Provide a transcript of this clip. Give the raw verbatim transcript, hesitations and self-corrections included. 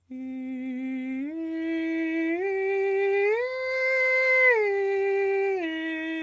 (no speech)